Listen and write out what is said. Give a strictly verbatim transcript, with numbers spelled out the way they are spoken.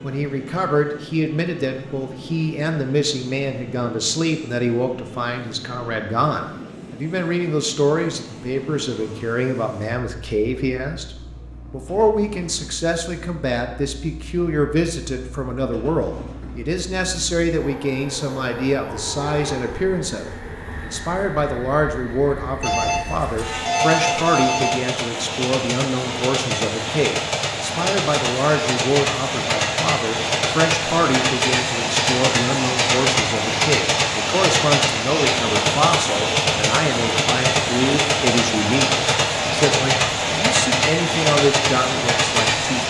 When he recovered, he admitted that both he and the missing man had gone to sleep and that he woke to find his comrade gone. Have you been reading those stories that the papers have been carrying about Mammoth Cave, he asked. Before we can successfully combat this peculiar visitant from another world, it is necessary that we gain some idea of the size and appearance of it. Inspired by the large reward offered by the father, French party began to explore the unknown portions of the cave. Inspired by the large reward offered by the father, French party began to explore the unknown portions of the cave. It corresponds to no recovered fossil, and I am inclined to believe it is unique. Certainly, do you see anything on this document that's like two